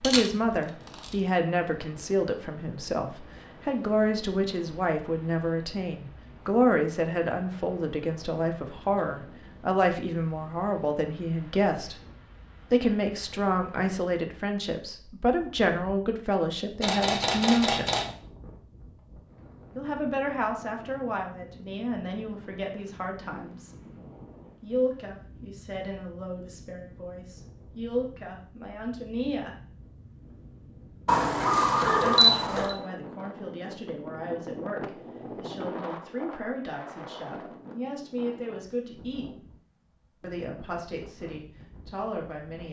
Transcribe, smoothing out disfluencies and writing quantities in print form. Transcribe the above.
But his mother he had never concealed it from himself had glories to which his wife would never attain, glories that had unfolded against a life of horror, a life even more horrible than he had guessed. They can make strong, isolated friendships, but of general good fellowship they haven't a notion. You'll have a better house after a while, Ántonia, and then you will forget these hard times. Yulka, he said in a low, despairing voice. Yulka, my Ántonia. I rushed along by the cornfield yesterday where I was at work. They showed me 3 prairie dogs he'd shot. He asked me if they was good to eat. For the apostate city, taller by many